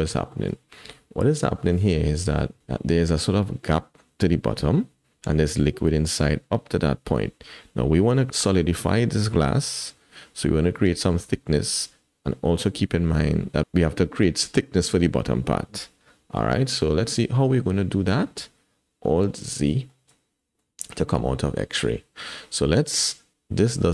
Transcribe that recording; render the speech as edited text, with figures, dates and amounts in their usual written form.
what's happening. What is happening here is that there's a sort of gap to the bottom and there's liquid inside up to that point. Now we want to solidify this glass, so we want to create some thickness, and also keep in mind that we have to create thickness for the bottom part. All right, so let's see how we're going to do that. Alt Z to come out of X-ray. So this does